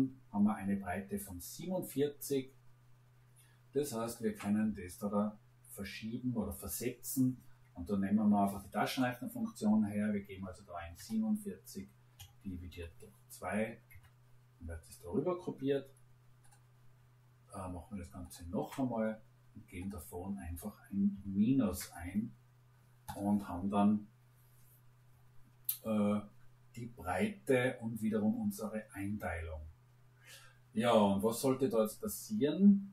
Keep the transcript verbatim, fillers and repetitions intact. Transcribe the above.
haben wir eine Breite von siebenundvierzig. Das heißt, wir können das da verschieben oder versetzen. Und dann nehmen wir einfach die Taschenrechnerfunktion her. Wir geben also da ein siebenundvierzig dividiert durch zwei. Dann wird das darüber kopiert. Äh, machen wir das Ganze noch einmal und geben davon einfach ein Minus ein und haben dann äh, die Breite und wiederum unsere Einteilung. Ja, und was sollte da jetzt passieren?